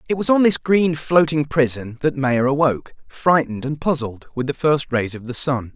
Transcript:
It was on this green floating prison that Maya awoke, frightened and puzzled with the first rays of the sun.